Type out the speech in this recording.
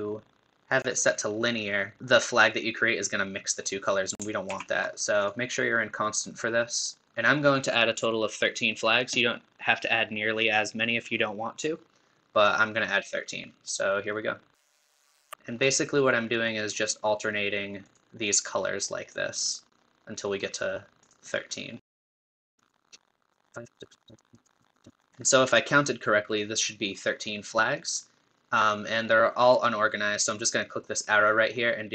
have it set to linear, the flag that you create is going to mix the two colors, and we don't want that. So make sure you're in constant for this. And I'm going to add a total of 13 flags. You don't have to add nearly as many if you don't want to, but I'm going to add 13. So here we go. And basically what I'm doing is just alternating these colors like this until we get to 13. And so if I counted correctly, this should be 13 flags. And they're all unorganized, so I'm just going to click this arrow right here and